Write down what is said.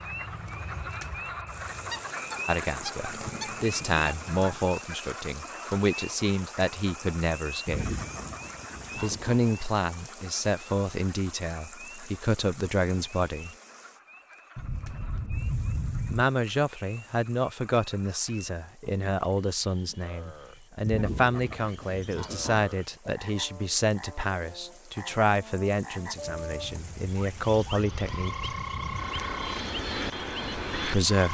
Madagascar, this time more fort constructing, from which it seemed that he could never escape. His cunning plan is set forth in detail. He cut up the dragon's body. Mama Joffre had not forgotten the Caesar in her older son's name, and in a family conclave it was decided that he should be sent to Paris to try for the entrance examination in the École Polytechnique. Preserve